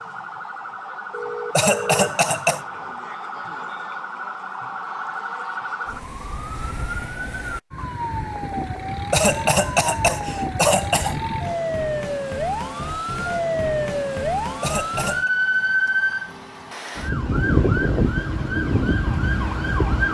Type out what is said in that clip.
(no speech)